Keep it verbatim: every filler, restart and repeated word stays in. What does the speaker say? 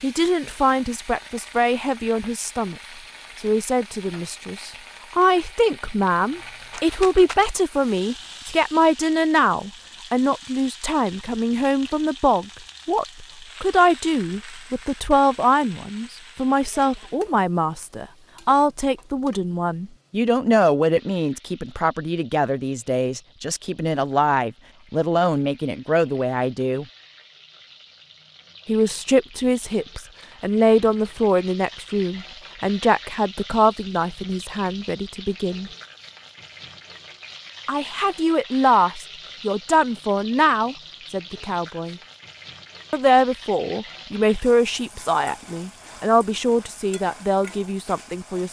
He didn't find his breakfast very heavy on his stomach, so he said to the mistress, "I think, ma'am, it will be better for me to get my dinner now and not lose time coming home from the bog. What could I do with the twelve iron ones for myself or my master? I'll take the wooden one." You don't know what it means keeping property together these days, just keeping it alive, let alone making it grow the way I do. He was stripped to his hips and laid on the floor in the next room, and Jack had the carving knife in his hand ready to begin. "I have you at last. You're done for now," said the cowboy. "There before, you may throw a sheep's eye at me, and I'll be sure to see that they'll give you something for your